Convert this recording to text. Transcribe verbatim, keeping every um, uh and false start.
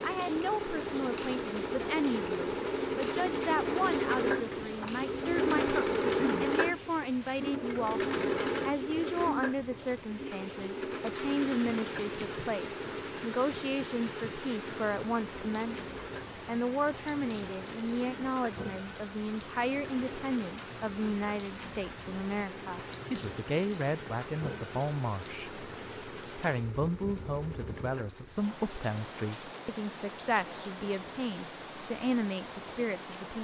I had no personal acquaintance with any of you, but judged that one out of the three might serve my purpose, and therefore invited you all here. As usual under the circumstances, a change of ministry took place. Negotiations for peace were at once commenced, and the war terminated in the acknowledgement of the entire independence of the United States of America. It was the gay red wagon of the Bon Marche, carrying bundles home to the dwellers of some uptown street. Thinking success should be obtained to animate the spirits of the people.